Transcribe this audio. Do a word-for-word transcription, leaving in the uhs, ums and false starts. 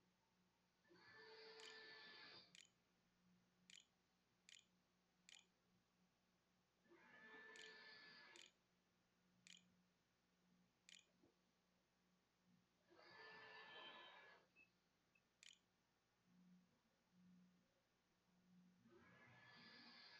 (no speech)